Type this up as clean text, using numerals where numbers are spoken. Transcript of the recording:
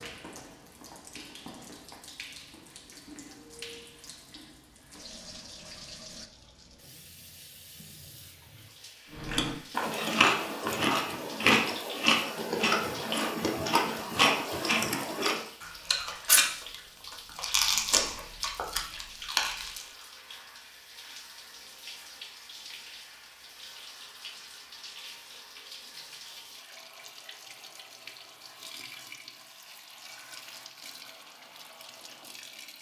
(no speech)